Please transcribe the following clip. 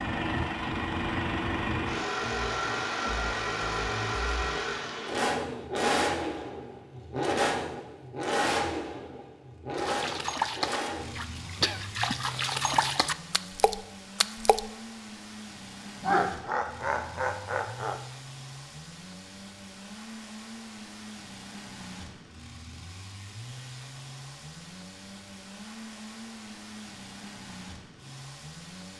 (no speech)